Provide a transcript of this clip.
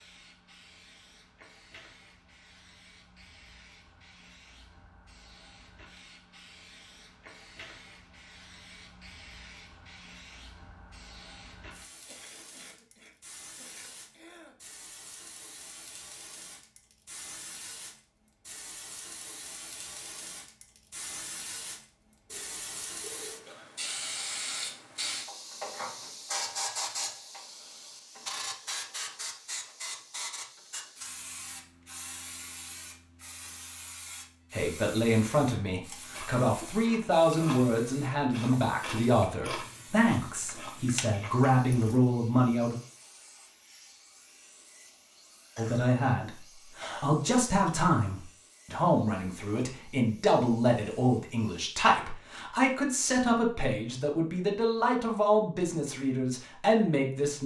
That lay in front of me, cut off 3,000 words and handed them back to the author. "Thanks," he said, grabbing the roll of money out that I had. "I'll just have time." At home, running through it in double-leaded Old English type, I could set up a page that would be the delight of all business readers and make this